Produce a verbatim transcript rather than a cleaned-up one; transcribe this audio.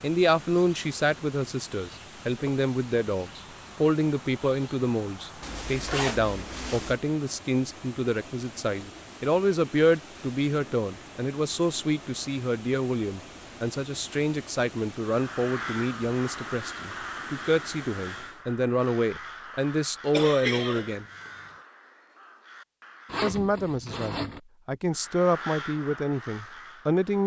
In the afternoon, she sat with her sisters, helping them with their dogs, folding the paper into the molds, pasting it down, or cutting the skins into the requisite size. It always appeared to be her turn, and it was so sweet to see her dear William, and such a strange excitement to run forward to meet young Mister Preston, to curtsy to him, and then run away, and this over and over again. It doesn't matter, Missus Radley. I can stir up my tea with anything. A knitting